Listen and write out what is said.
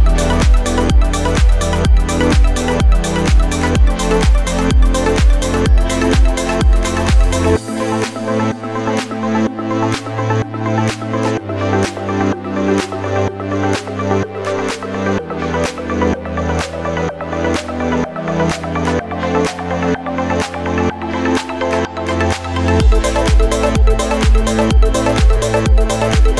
(no speech)